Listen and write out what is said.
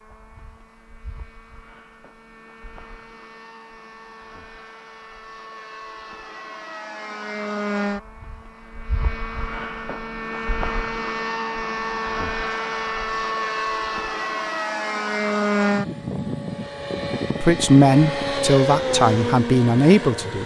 Which men till that time had been unable to do.